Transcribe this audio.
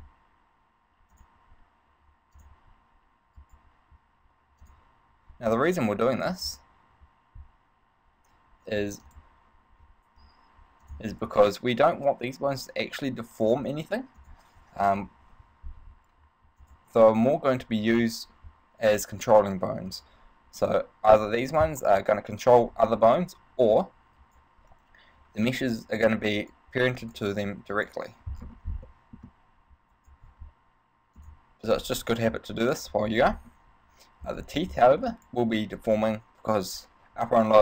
Now the reason we're doing this is because we don't want these ones to actually deform anything. They're more going to be used as controlling bones. So either these ones are going to control other bones, or the meshes are going to be parented to them directly. So it's just a good habit to do this while you go. The teeth, however, will be deforming because upper and lower